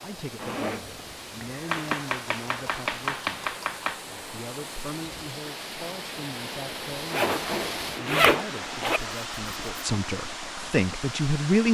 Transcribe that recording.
I take it for granted. No man will deny the proposition. Whoever permanently holds Charleston in South Carolina is entitled to the possession of Fort Sumter. Think that you had really